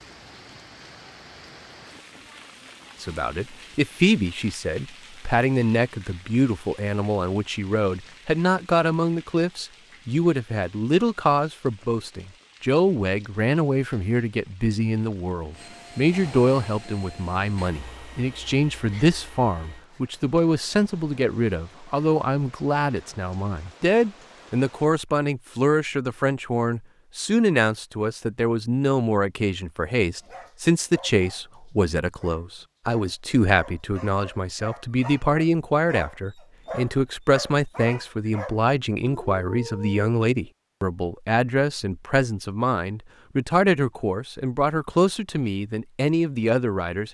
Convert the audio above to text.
That's about it. If Phoebe, she said, patting the neck of the beautiful animal on which she rode, had not got among the cliffs, you would have had little cause for boasting. Joe Wegg ran away from here to get busy in the world. Major Doyle helped him with my money in exchange for this farm, which the boy was sensible to get rid of, although I'm glad it's now mine. Dead? And the corresponding flourish of the French horn soon announced to us that there was no more occasion for haste, since the chase was at a close. I was too happy to acknowledge myself to be the party inquired after, and to express my thanks for the obliging inquiries of the young lady. Address and presence of mind retarded her course and brought her closer to me than any of the other riders